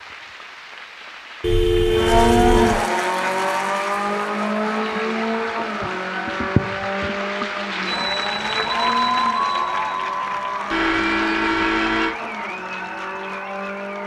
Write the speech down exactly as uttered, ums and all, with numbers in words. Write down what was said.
(no speech)